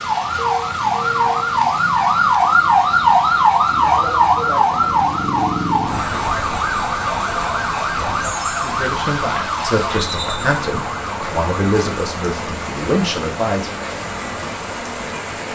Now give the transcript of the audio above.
Nakuha lang po tayo sa British Environment. Said Christopher Hampton, one of Elizabeth's most influential advisors.